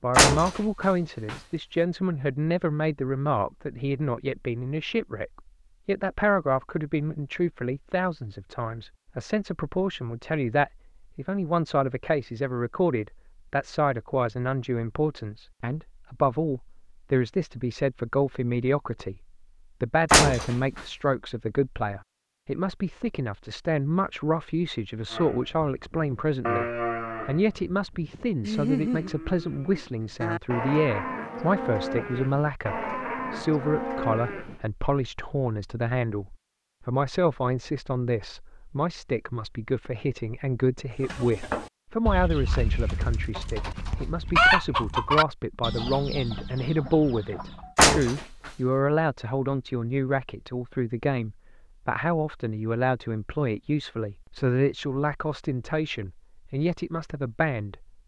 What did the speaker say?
By a remarkable coincidence, this gentleman had never made the remark that he had not yet been in a shipwreck. Yet that paragraph could have been written truthfully thousands of times. A sense of proportion would tell you that, if only one side of a case is ever recorded, that side acquires an undue importance. And, above all, there is this to be said for golf in mediocrity. The bad player can make the strokes of the good player. It must be thick enough to stand much rough usage of a sort which I will explain presently, and yet it must be thin so that it makes a pleasant whistling sound through the air. My first stick was a Malacca, silver at the collar and polished horn as to the handle. For myself, I insist on this. My stick must be good for hitting and good to hit with. For my other essential of a country stick, it must be possible to grasp it by the wrong end and hit a ball with it. True, you are allowed to hold on to your new racket all through the game, but how often are you allowed to employ it usefully, so that it shall lack ostentation, and yet it must have a band,